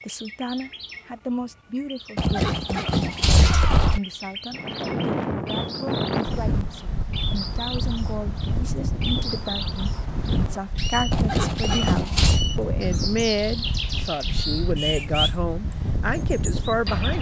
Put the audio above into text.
The Sultana had the most beautiful children in the kingdom, and the Sultan gave her a backbone of writing silk and 1,000 gold pieces into the bargain, and soft carpets for the house. And Mid thought she when they had got home, I kept as far behind